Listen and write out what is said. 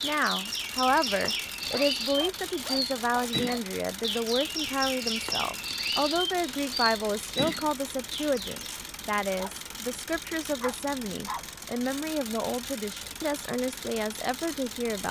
Now, however, it is believed that the Jews of Alexandria did the work entirely themselves, although their Greek Bible is still called the Septuagint, that is, the Scriptures of the 70, in memory of the old tradition. As earnestly as ever to hear about